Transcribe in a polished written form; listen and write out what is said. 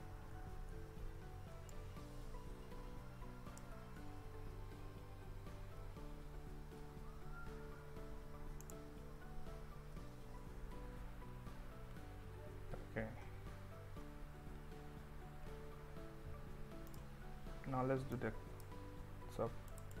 Okay, now let's do the